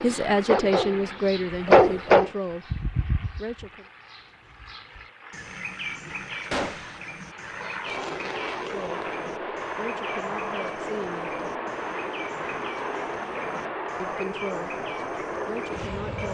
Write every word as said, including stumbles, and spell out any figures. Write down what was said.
His agitation was greater than he could control. Rachel could Rachel could not help seeing it. Control. Rachel could not help